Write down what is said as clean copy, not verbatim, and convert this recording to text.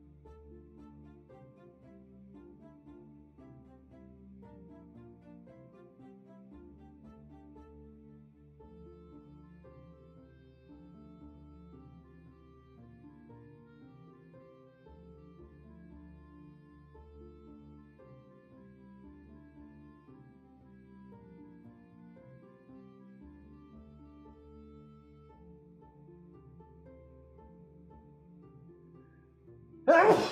(no speech)